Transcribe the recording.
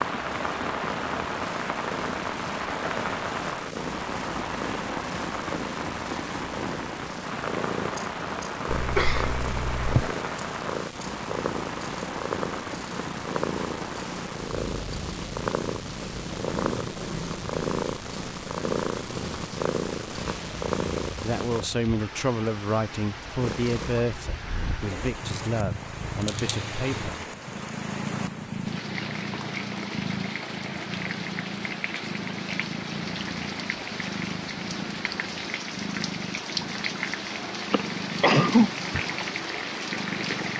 That will save me the trouble of writing "For Dear Bertha" with Victor's love on a bit of paper.